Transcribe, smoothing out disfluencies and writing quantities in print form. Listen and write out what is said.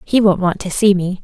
He won't want to see me.